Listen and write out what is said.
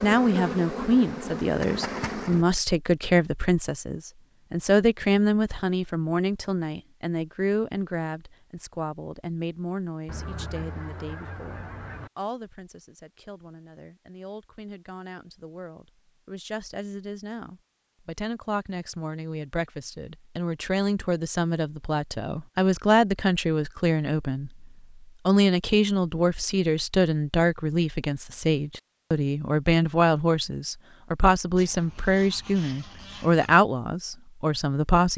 "Now we have no queen," said the others. "We must take good care of the princesses." And so they crammed them with honey from morning till night, and they grew and grabbed and squabbled and made more noise each day than the day before. All the princesses had killed one another, and the old queen had gone out into the world. It was just as it is now. By 10 o'clock next morning we had breakfasted, and were trailing toward the summit of the plateau. I was glad the country was clear and open. Only an occasional dwarf cedar stood in dark relief against the sage, or a band of wild horses, or possibly some prairie schooner, or the outlaws, or some of the posse.